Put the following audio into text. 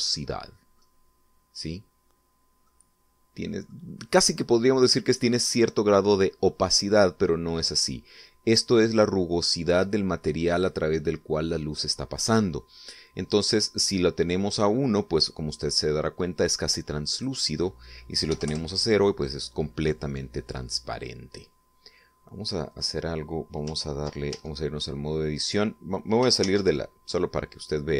reciprocidad, ¿sí? Casi que podríamos decir que tiene cierto grado de opacidad, pero no es así. Esto es la rugosidad del material a través del cual la luz está pasando. Entonces, si lo tenemos a 1, pues como usted se dará cuenta es casi translúcido, y si lo tenemos a 0, pues es completamente transparente. Vamos a hacer algo, vamos a irnos al modo de edición. Me voy a salir solo para que usted vea.